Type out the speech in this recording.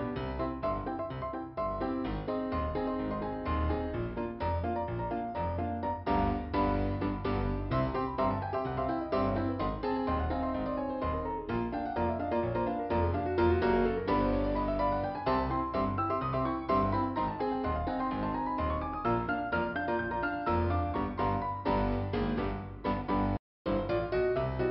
(no speech)